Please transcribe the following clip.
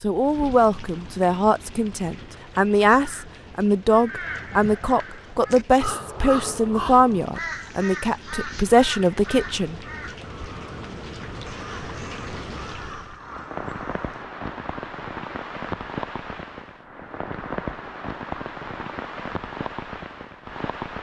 So all were welcome to their heart's content, and the ass, and the dog, and the cock got the best posts in the farmyard, and the cat took possession of the kitchen.